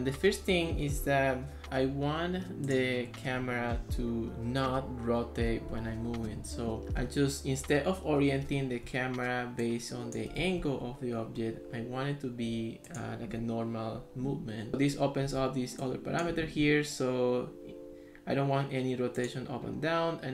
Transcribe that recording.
The first thing is that I want the camera to not rotate when I'm moving. So I just, instead of orienting the camera based on the angle of the object, I want it to be like a normal movement. This opens up this other parameter here, so I don't want any rotation up and down. And